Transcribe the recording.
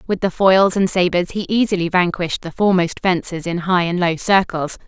With the foils and sabres he easily vanquished the foremost fencers in high and low circles,